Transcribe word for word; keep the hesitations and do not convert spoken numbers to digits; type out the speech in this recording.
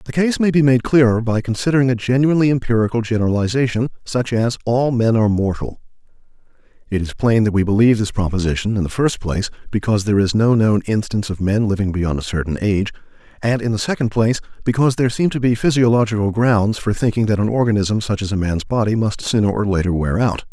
The case may be made clearer by considering a genuinely empirical generalization, such as all men are mortal. It is plain that we believe this proposition in the first place because there is no known instance of men living beyond a certain age, and in the second place because there seem to be physiological grounds for thinking that an organism such as a man's body must sooner or later wear out.